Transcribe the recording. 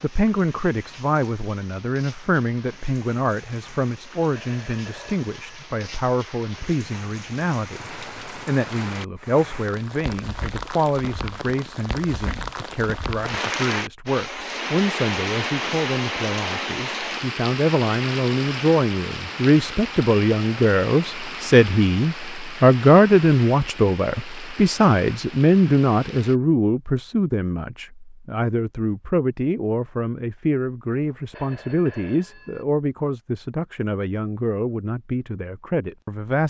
The Penguin critics vie with one another in affirming that Penguin art has from its origin been distinguished by a powerful and pleasing originality, and that we may look elsewhere in vain for the qualities of grace and reason that characterize its earliest works. One Sunday, as he called on the Florantes, he found Eveline alone in the drawing-room. "Respectable young girls," said he, "are guarded and watched over. Besides, men do not, as a rule, pursue them much, either through probity or from a fear of grave responsibilities, or because the seduction of a young girl would not be to their credit. Vivacity